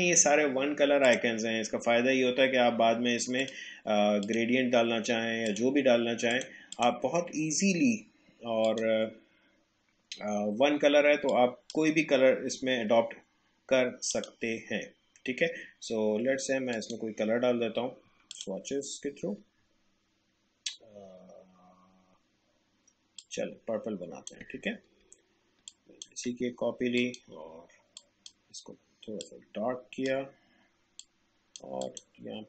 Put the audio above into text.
ये सारे one colour icons हैं। इसका फ़ायदा ये होता है कि आप बाद में इसमें ग्रेडियंट डालना चाहें या जो भी डालना चाहें आप बहुत इजीली, और वन कलर है तो आप कोई भी कलर इसमें अडॉप्ट कर सकते हैं। ठीक है, सो लेट्स से मैं इसमें कोई कलर डाल देता हूँ स्वॉचेस के थ्रू। चलो पर्पल बनाते हैं। ठीक है, इसी की कॉपी ली और इसको थोड़ा सा डार्क किया और यहाँ